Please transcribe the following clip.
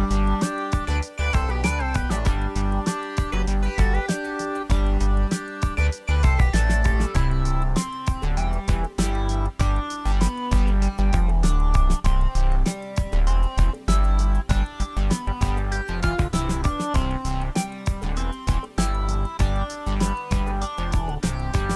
(no speech)